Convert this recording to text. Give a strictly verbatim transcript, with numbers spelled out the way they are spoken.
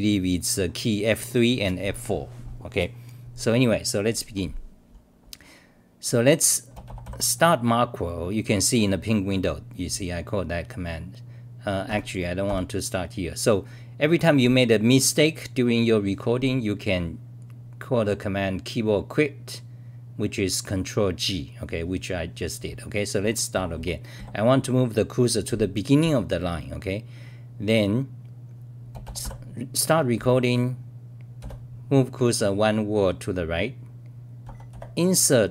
with the key F three and F four. Okay, so anyway, so let's begin. So let's start macro. You can see in the pink window, you see I call that command. Uh, actually, I don't want to start here. So every time you made a mistake during your recording, you can call the command keyboard quit, which is Control G, okay, which I just did. Okay, so let's start again. I want to move the cursor to the beginning of the line, okay? Then start recording, move cursor one word to the right, insert